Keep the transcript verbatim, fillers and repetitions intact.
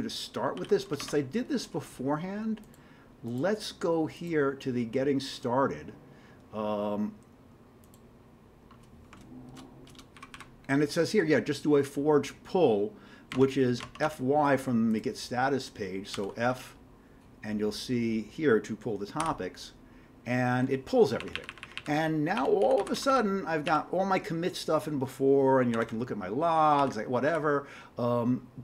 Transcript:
to start with this, but since I did this beforehand, let's go here to the getting started. Um, and it says here, yeah, just do a forge pull, which is F Y from the get status page. So F, and you'll see here to pull the topics, and it pulls everything. And now all of a sudden, I've got all my commit stuff in before, and you know, I can look at my logs, like whatever. Um,